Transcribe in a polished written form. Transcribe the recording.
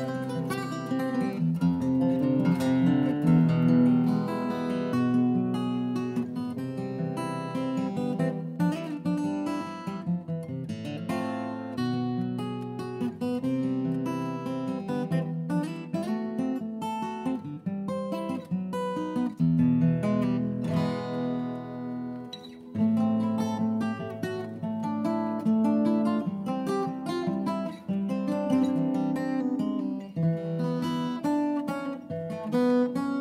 (no speech)